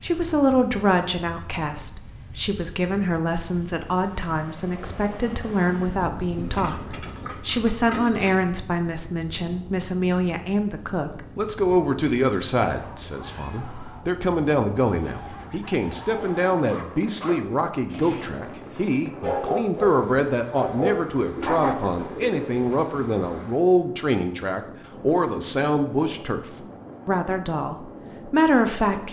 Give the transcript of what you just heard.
She was a little drudge and outcast. She was given her lessons at odd times and expected to learn without being taught. She was sent on errands by Miss Minchin, Miss Amelia, and the cook. "Let's go over to the other side," says Father. "They're coming down the gully now. He came stepping down that beastly rocky goat track. He, a clean thoroughbred that ought never to have trod upon anything rougher than a rolled training track or the sound bush turf." Rather dull. Matter of fact,